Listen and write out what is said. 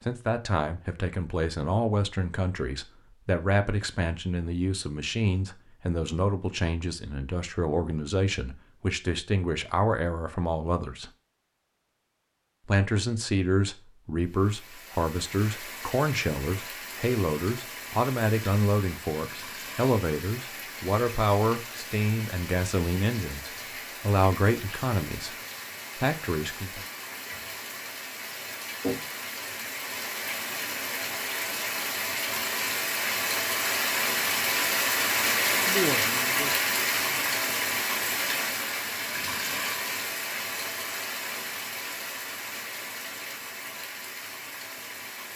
since that time have taken place in all Western countries, that rapid expansion in the use of machines and those notable changes in industrial organization which distinguish our era from all others. Planters and seeders, reapers, harvesters, corn shellers, hay loaders, automatic unloading forks, elevators, water power, steam, and gasoline engines allow great economies. Factories